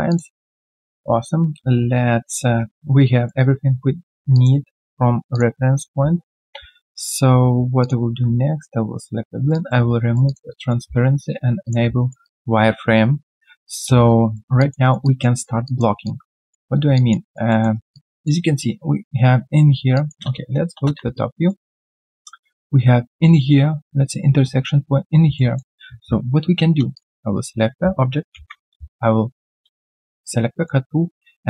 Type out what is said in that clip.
Friends, awesome. We have everything we need from reference point. So what I will do next, I will select the blend, I will remove the transparency and enable wireframe. So right now we can start blocking. What do I mean? As you can see, we have in here, okay, let's go to the top view. We have in here, let's say intersection point in here. So what we can do, I will select the object, I will select the cut tool,